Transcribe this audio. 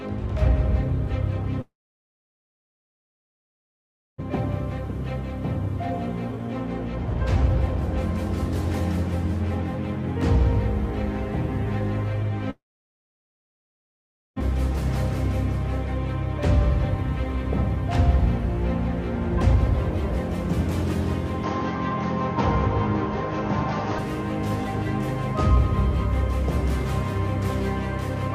(no speech)